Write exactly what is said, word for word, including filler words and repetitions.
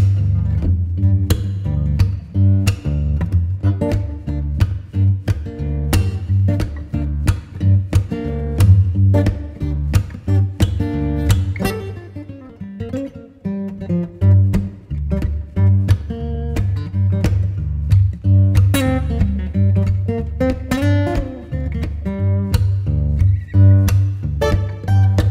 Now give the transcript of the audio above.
(no speech)